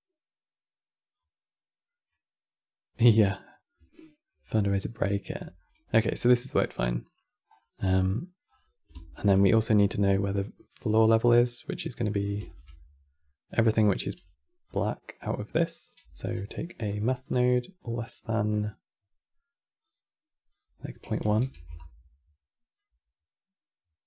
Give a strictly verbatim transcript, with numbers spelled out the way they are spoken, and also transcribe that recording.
Yeah, found a way to break it. Okay, so this has worked fine. Um, and then we also need to know where the floor level is, which is going to be everything which is black out of this. So take a math node less than like zero point one.